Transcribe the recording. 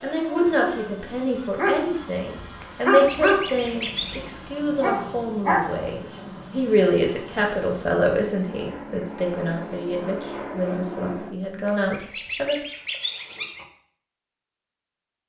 and they would not take a penny for anything, and they kept saying, "Excuse our homely ways." "He really is a capital fellow, isn't he?" said Stepan Arkadyevitch, when Veslovsky had gone out, and